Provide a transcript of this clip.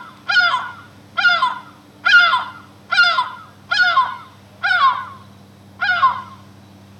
(no speech)